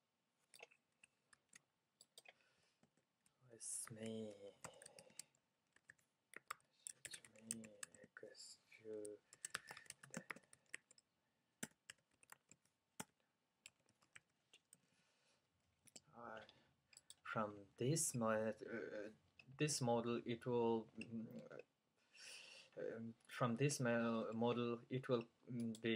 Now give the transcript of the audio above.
With me, extrude. From this model, it will from this model it will be